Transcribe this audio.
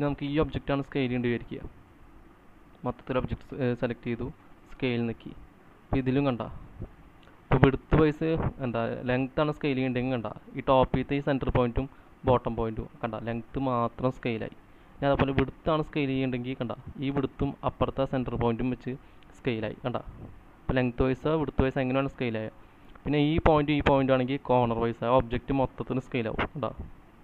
നമുക്ക് ഈ ഒബ്ജക്റ്റാണ് സ്കെയിൽ ചെയ്യേണ്ടി വരിക. മൊത്തത്തിൽ ഒബ്ജക്റ്റ് സെലക്ട് ചെയ്തു, സ്കെയിൽ നിൽക്കി. അപ്പോൾ ഇതിലും കണ്ട ഇപ്പോൾ വിഡ്ത്ത് വൈസ് ലെങ്ത്താണ് സ്കെയിൽ ചെയ്യേണ്ടതെങ്കിൽ കണ്ട ഈ ടോപ്പിലത്തെ ഈ സെൻറ്റർ പോയിൻറ്റും ബോട്ടം പോയിൻറ്റും കണ്ട ലെങ്ത്ത് മാത്രം സ്കെയിലായി. ഞാൻ അതുപോലെ വിഡ്ത്താണ് സ്കെയിൽ ചെയ്യേണ്ടെങ്കിൽ കണ്ട ഈ വിഡ്ത്തും അപ്പുറത്തെ സെൻറ്റർ പോയിൻറ്റും വെച്ച് സ്കെയിലായി. കണ്ട അപ്പോൾ ലെങ്ത്ത് വൈസ് വിഡ്ത്ത് വൈസ് എങ്ങനെയാണ് സ്കെയിലായത്. പിന്നെ ഈ പോയിൻ്റ് ആണെങ്കിൽ കോർണർ വൈസ് ആ ഒബ്ജക്റ്റ് മൊത്തത്തിന് സ്കെയിലാവും. കണ്ട